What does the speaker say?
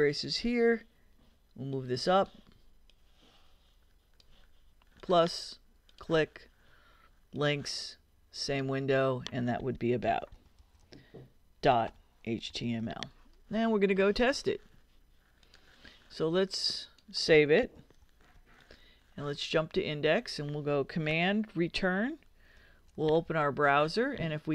braces here. We'll move this up. Plus, click, links, same window, and that would be about .html. Now we're going to go test it. So let's save it. And let's jump to index, and we'll go command return. We'll open our browser, and if we